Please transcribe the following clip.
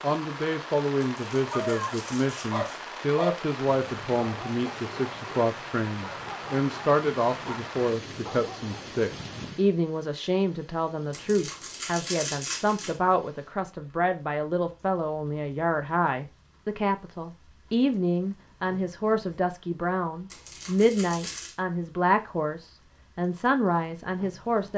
On the day following the visit of the commission, he left his wife at home to meet the 6 o'clock train, and started off to the forest to cut some sticks. Evening was ashamed to tell them the truth, how he had been thumped about with a crust of bread by a little fellow only a yard high. The Capitol. Evening, on his horse of dusky brown, midnight, on his black horse, and sunrise, on his horse that